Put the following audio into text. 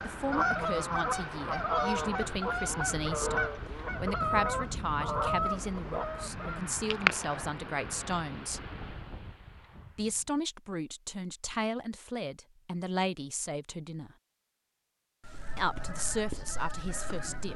The former occurs once a year, usually between Christmas and Easter, when the crabs retire to cavities in the rocks or conceal themselves under great stones. The astonished brute turned tail and fled, and the lady saved her dinner. Up to the surface after his first dip,